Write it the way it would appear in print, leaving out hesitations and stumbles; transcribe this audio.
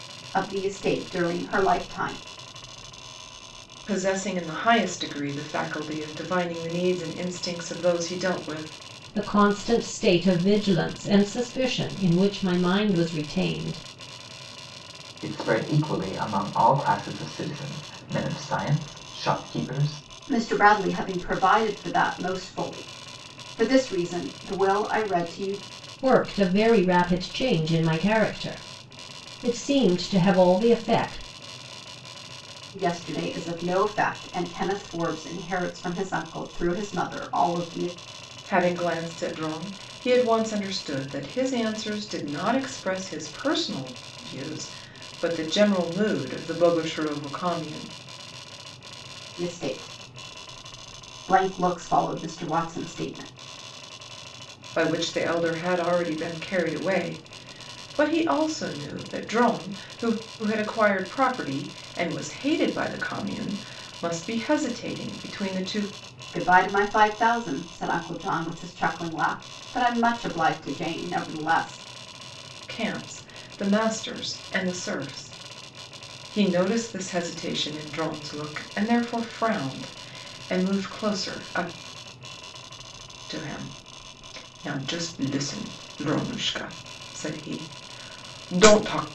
of the estate during her lifetime. Possessing in the highest degree the faculty of divining the needs and instincts of those he dealt with. The constant state of vigilance and suspicion in which my mind was retained. It spread equally among all classes of citizens, men of science, shopkeepers. Mr. Bradley having provided for that most fully. For this reason, the will I read to you worked a very rapid change in my character. It seemed to have all the effect. Yesterday is of no effect, and Kenneth Forbes inherits from his uncle through his mother all of the... Having glanced at Drone, he at once understood that his answers did not express his personal views, but the general mood of the Bogucharovo commune. The estate. Blank looks followed Mr. Watson's statement, by which the elder had already been carried away. But he also knew that Drone, who had acquired property and was hated by the commune, must be hesitating between the two. Goodbye to my 5,000, said Uncle John with his chuckling laugh, but I'm much obliged to Jane, nevertheless. Camps, the masters, and the serfs. He noticed this hesitation in Drone's look, and therefore frowned, and moved closer up to him. Now just listen, Dronushka, said he. Don't talk